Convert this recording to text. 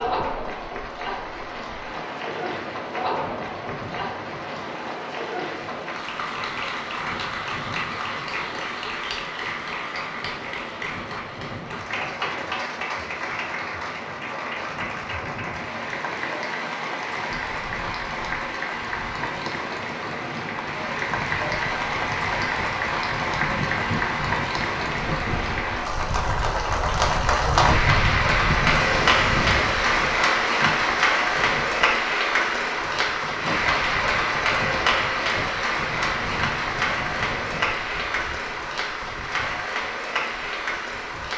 (no speech)